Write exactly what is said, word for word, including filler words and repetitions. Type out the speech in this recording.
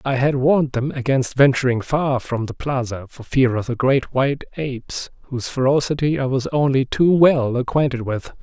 I had warned them against venturing far from the plaza for fear of the great white apes, whose ferocity I was only too well acquainted with.